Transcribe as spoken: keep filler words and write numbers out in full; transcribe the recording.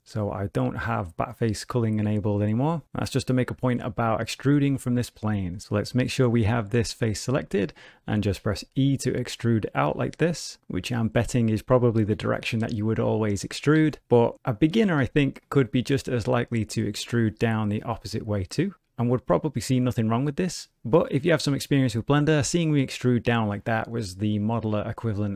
So I don't have backface culling enabled anymore. That's just to make a point about extruding from this plane. So let's make sure we have this face selected and just press E to extrude out like this, which I'm betting is probably the direction that you would always extrude. But a beginner, I think, could be just as likely to extrude down the opposite way too, and would probably see nothing wrong with this. But if you have some experience with Blender, seeing me extrude down like that was the modeler equivalent